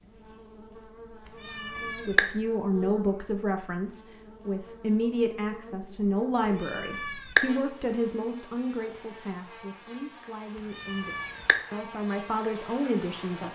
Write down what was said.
with few or no books of reference, with immediate access to no library, he worked at his most ungrateful task with unflagging industry. Notes are my father's own editions of